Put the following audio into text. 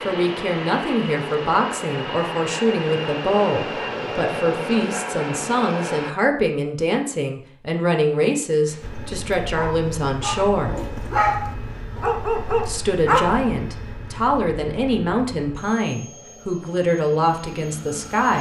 For we care nothing here for boxing or for shooting with the bow, but for feasts and songs and harping and dancing and running races to stretch our limbs on shore. Stood a giant, taller than any mountain pine, who glittered aloft against the sky